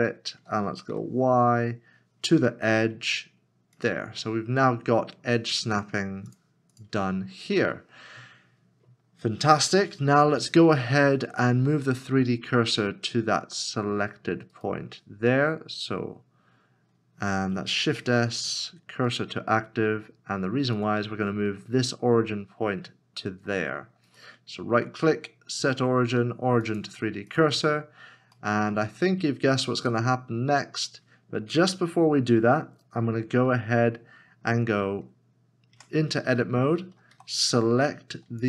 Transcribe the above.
it, and let's go Y to the edge there. So we've now got edge snapping done here. Fantastic. Now let's go ahead and move the 3D cursor to that selected point there. So that's Shift S, cursor to active, and the reason why is we're going to move this origin point to there. So right click, set origin, origin to 3D cursor, and I think you've guessed what's going to happen next. But just before we do that, I'm going to go ahead and go into edit mode, select the